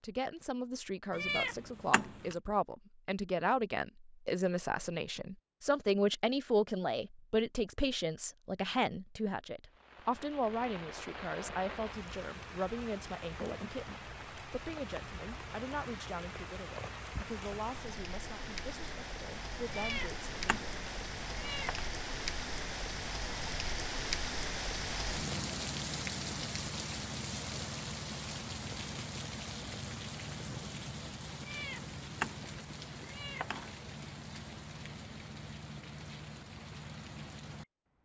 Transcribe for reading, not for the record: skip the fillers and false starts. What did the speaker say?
To get in some of the streetcars about 6 o'clock is a problem, and to get out again is an assassination. Something which any fool can lay, but it takes patience, like a hen, to hatch it. Often while riding with streetcars, I have felt a germ rubbing against my ankle like a kitten. But being a gentleman, I did not reach down and take it away, because the law says we must not be disrespectful to a damn good smelling germ.